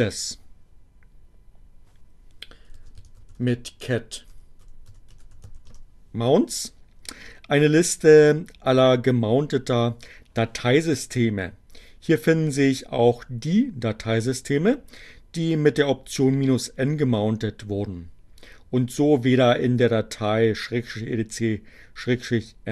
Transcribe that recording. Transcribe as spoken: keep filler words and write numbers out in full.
mit cat mounts eine Liste aller gemounteter Dateisysteme. Hier finden sich auch die Dateisysteme, die mit der Option "-n" gemountet wurden und so weder in der Datei "-etc"